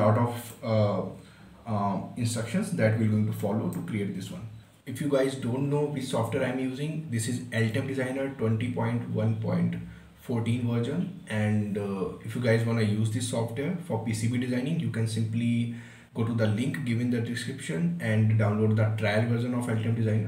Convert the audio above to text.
lot of instructions that we're going to follow to create this one. If you guys don't know which software I'm using, this is LTEP Designer 20.1.14 version, and if you guys want to use this software for PCB designing, you can simply go to the link given in the description and download the trial version of LTEP Designer.